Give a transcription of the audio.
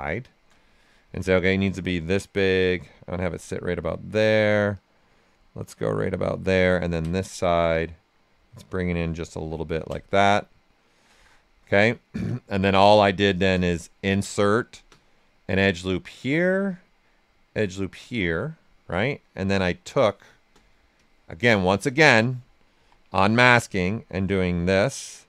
side and say, okay, it needs to be this big. I'm gonna have it sit right about there. Let's go right about there. And then this side, let's bring it in just a little bit like that. Okay. And then all I did then is insert an edge loop here, right? And then I took, again, once again, unmasking and doing this